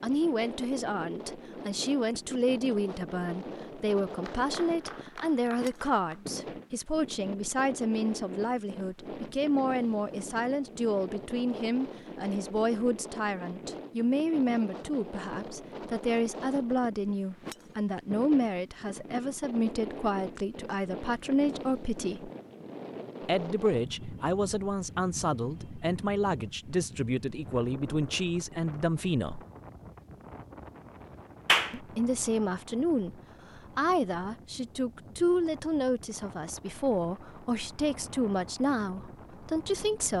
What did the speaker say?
and he went to his aunt, and she went to Lady Winterbourne. They were compassionate, and there are the cards. His poaching, besides a means of livelihood, became more and more a silent duel between him and his boyhood's tyrant. You may remember too, perhaps, that there is other blood in you, and that no merit has ever submitted quietly to either patronage or pity. At the bridge, I was at once unsaddled and my luggage distributed equally between Cheese and Damfino. In the same afternoon, either she took too little notice of us before, or she takes too much now. Don't you think so?